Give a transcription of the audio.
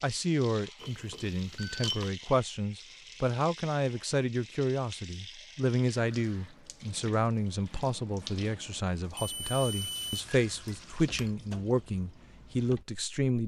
I see you're interested in contemporary questions, but how can I have excited your curiosity? Living as I do, in surroundings impossible for the exercise of hospitality, his face was twitching and working. He looked extremely